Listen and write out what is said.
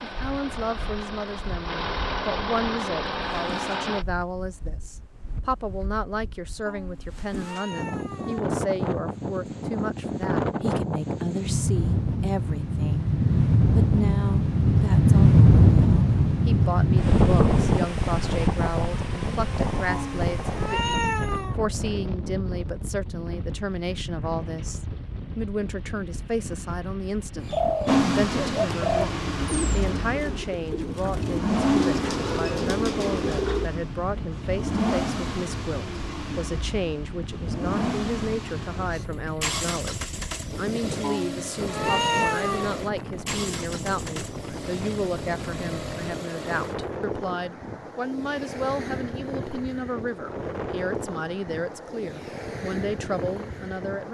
Alan's love for his mother's memory, but one result could follow such an avowal as this. Papa will not like your serving with your pen in London. He will say you are worth too much for that. He could make others see everything. But now, that's all over. He bought me the books, young Crossjay growled, and plucked at grass blades and bit them, foreseeing dimly but certainly the termination of all this. Midwinter turned his face aside on the instant, bent it over a book. The entire change wrought in his conviction by the memorable event that had brought him face to face with Miss Gwilt was a change which it was not in his nature to hide from Alan's knowledge. I mean to leave as soon as possible, and I do not like his being here without me, though you will look after him, I have no doubt. He replied, one might as well have an evil opinion of a river. Here it's muddy, there it's clear. One day troubled, another at